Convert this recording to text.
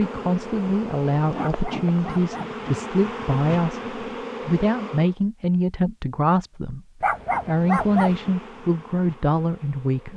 We constantly allow opportunities to slip by us without making any attempt to grasp them. Our inclination will grow duller and weaker.